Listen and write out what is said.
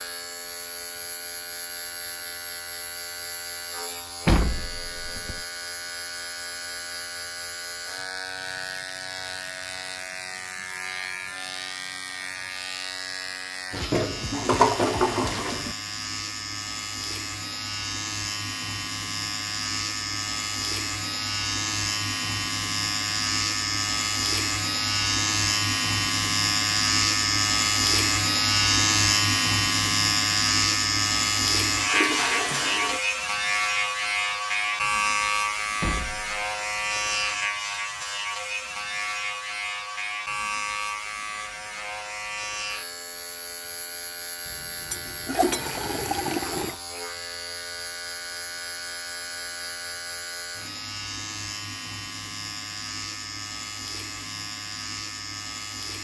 (no speech)